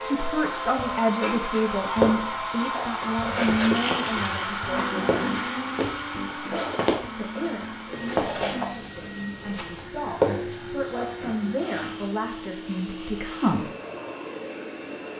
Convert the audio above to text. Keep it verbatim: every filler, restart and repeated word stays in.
He perched on the edge of the table and ate that water in many another disorderly way. But Eric didn't have to sit in the empty stall, for it was from there the laughter seemed to come.